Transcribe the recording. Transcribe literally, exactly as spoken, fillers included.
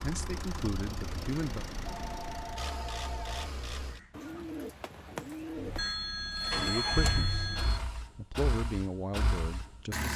Hence they concluded that the human body... New acquaintance. A plover being a wild bird, just